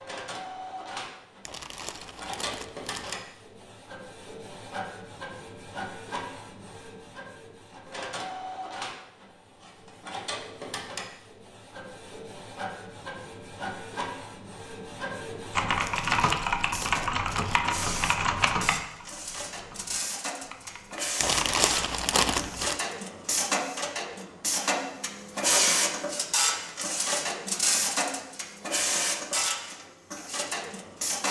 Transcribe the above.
(no speech)